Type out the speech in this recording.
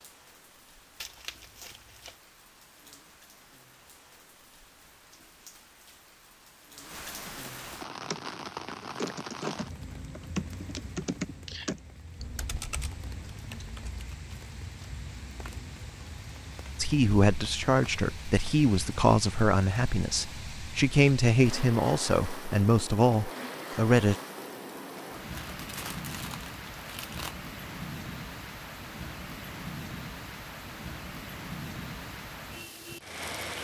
He who had discharged her, that he was the cause of her unhappiness. She came to hate him also, and most of all, Areddit.